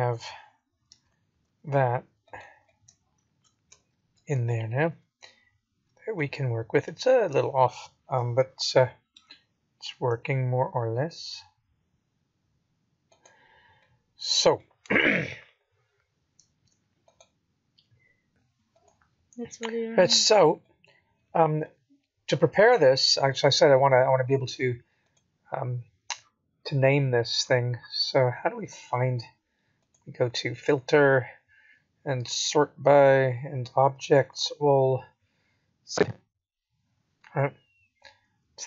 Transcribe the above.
have that in there now that we can work with. It's a little off, but it's working more or less. So to prepare this, actually, I said I want to be able to name this thing. So how do we find? We go to filter and sort by and objects all. Right.